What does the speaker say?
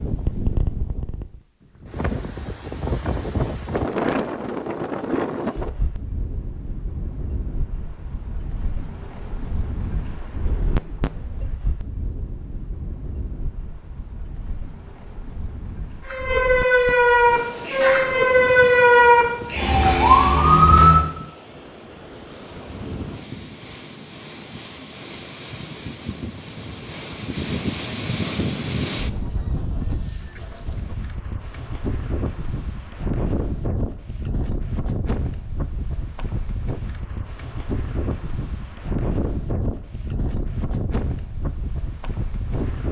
(no speech)